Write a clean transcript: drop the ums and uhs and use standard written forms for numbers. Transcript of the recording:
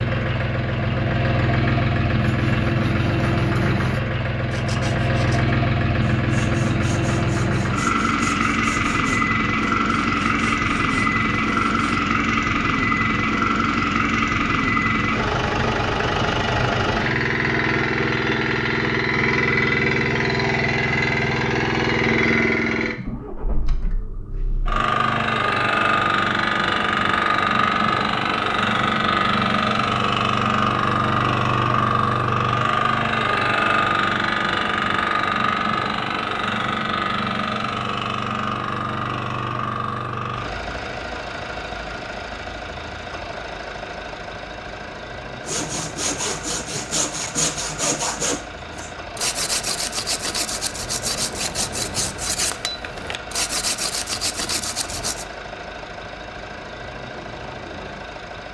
(no speech)